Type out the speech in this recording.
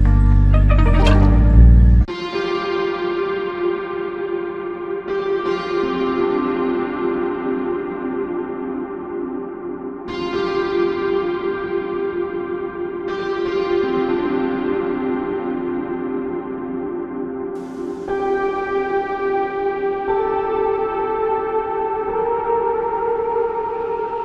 (no speech)